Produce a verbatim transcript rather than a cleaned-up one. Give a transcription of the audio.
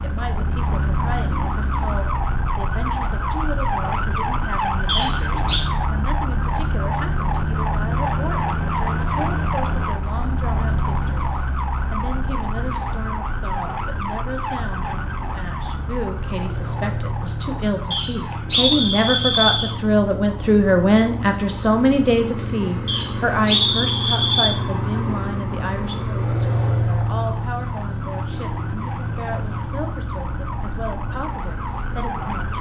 It might with equal propriety have been called The Adventures of Two Little Girls Who Didn't Have Any Adventures, for nothing in particular happened to either Violet or Emma during the whole course of their long drawn out history. And then came another storm of sobs, but never a sound from Missus Ashe, who, Katy suspected, was too ill to speak. Katy never forgot the thrill that went through her when, after so many days of sea, her eyes first caught sight of a dim line of the Irish coast, as our all-powerful on-board ship, and Missus Barrett was so persuasive, as well as positive, that it was not